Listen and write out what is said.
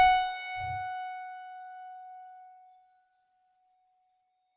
(no speech)